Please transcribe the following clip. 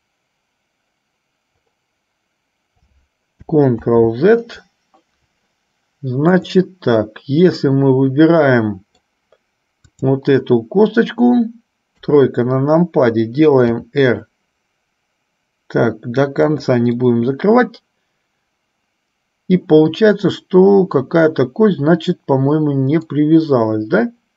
Ctrl-Z. Значит так, если мы выбираем вот эту косточку, тройка на нампаде, делаем R. Так, до конца не будем закрывать. И получается, что какая-то кость, значит, по-моему, не привязалась, да?